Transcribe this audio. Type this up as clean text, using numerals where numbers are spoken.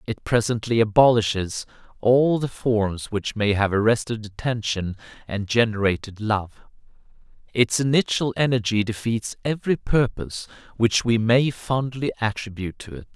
It presently abolishes all the forms which may have arrested attention and generated love. Its initial energy defeats every purpose which we may fondly attribute to it.